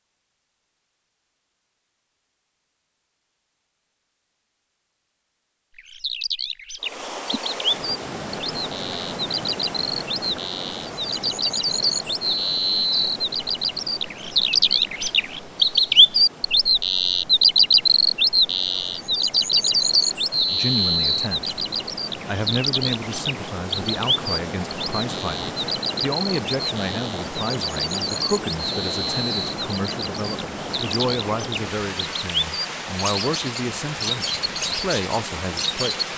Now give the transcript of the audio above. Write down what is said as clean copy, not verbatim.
Genuinely attached. I have never been able to sympathize with the outcry against prize fighting. The only objection I have to the prize ring is the crookedness that has attended its commercial development. The joy of life is a very good thing, and while work is the essential end, play also has its place.